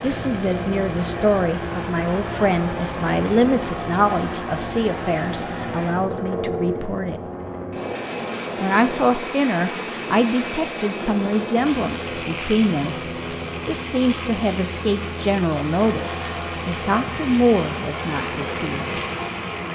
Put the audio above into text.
This is as near the story of my old friend as my limited knowledge of sea affairs allows me to report it. When I saw Skinner, I detected some resemblance between them. This seems to have escaped general notice, but Dr. Moore was not deceived.